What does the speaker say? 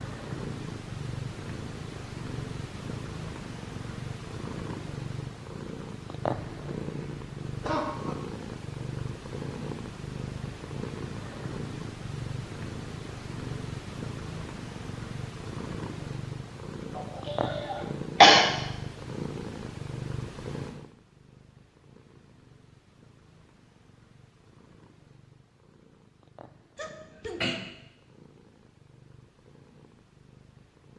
(no speech)